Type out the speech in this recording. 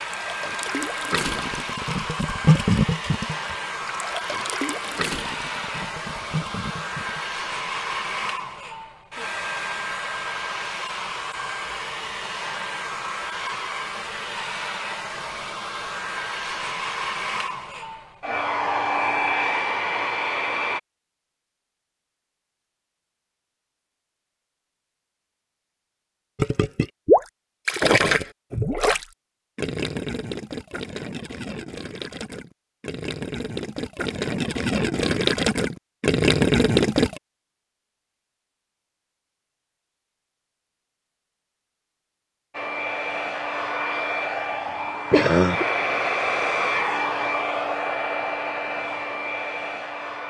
(no speech)